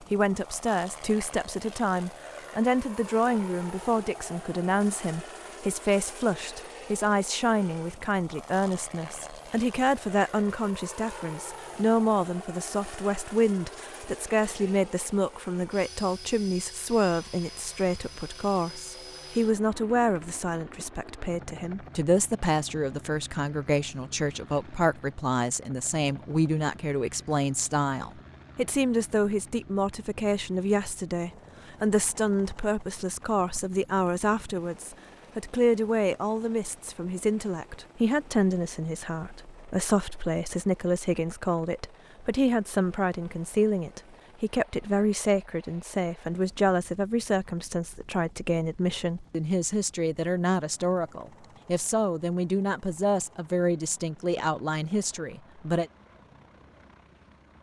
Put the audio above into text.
He went upstairs 2 steps at a time and entered the drawing room before Dixon could announce him, his face flushed, his eyes shining with kindly earnestness. And he cared for their unconscious deference no more than for the soft west wind that scarcely made the smoke from the great tall chimneys swerve in its straight upward course. He was not aware of the silent respect paid to him. To this the pastor of the First Congregational Church of Oak Park replies in the same "we do not care to explain" style. It seemed as though his deep mortification of yesterday and the stunned, purposeless course of the hours afterwards had cleared away all the mists from his intellect. He had tenderness in his heart, a soft place, as Nicholas Higgins called it, but he had some pride in concealing it. He kept it very sacred and safe, and was jealous of every circumstance that tried to gain admission. In his history that are not historical. If so, then we do not possess a very distinctly outlined history, but